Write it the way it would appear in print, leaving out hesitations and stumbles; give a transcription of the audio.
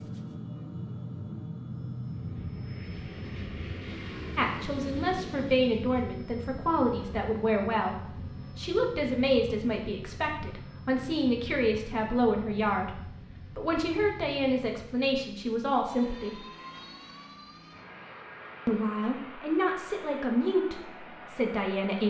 Chosen less for vain adornment than for qualities that would wear well. She looked as amazed as might be expected on seeing the curious tableau in her yard, but when she heard Diana's explanation, she was all sympathy. "A while, and not sit like a mute," said Diana